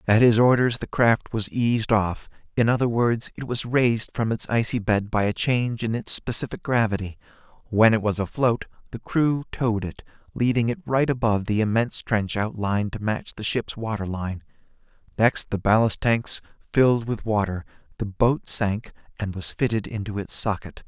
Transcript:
At his orders, the craft was eased off. In other words, it was raised from its icy bed by a change in its specific gravity. When it was afloat, the crew towed it, leading it right above the immense trench outlined to match the ship's waterline. Next, the ballast tanks filled with water. The boat sank and was fitted into its socket.